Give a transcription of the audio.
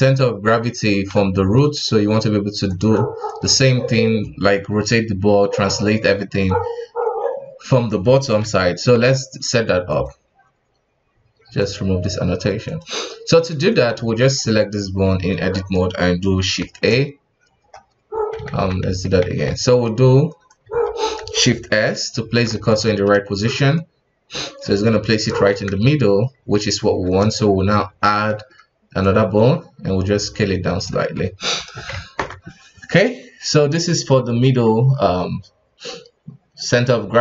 center of gravity from the root, so you want to be able to do the same thing, like rotate the ball, translate everything from the bottom side. So let's set that up. Just remove this annotation. So to do that, we'll just select this bone in edit mode and do Shift A. Let's do that again. So we'll do Shift S to place the cursor in the right position. So it's going to place it right in the middle, which is what we want. So we'll now add another bone and we'll just scale it down slightly. Okay, so this is for the middle center of gravity.